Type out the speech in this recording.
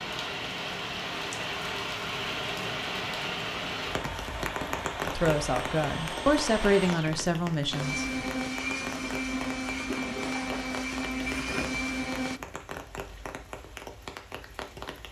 Throw us off guard, or separating on our several missions.